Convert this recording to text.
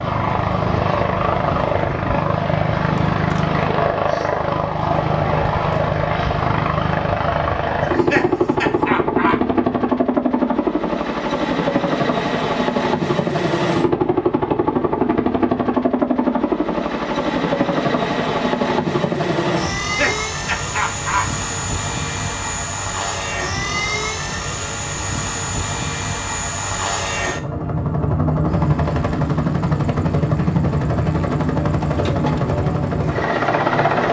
(no speech)